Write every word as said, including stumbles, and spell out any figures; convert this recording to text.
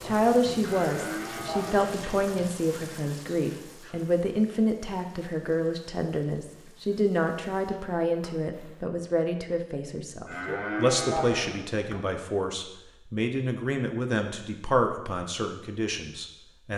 Child as she was, she felt the poignancy of her friend's grief, and with the infinite tact of her girlish tenderness, she did not try to pry into it, but was ready to efface herself. Lest the place should be taken by force, made an agreement with them to depart upon certain conditions.